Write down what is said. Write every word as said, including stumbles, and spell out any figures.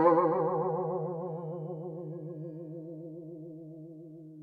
(no speech)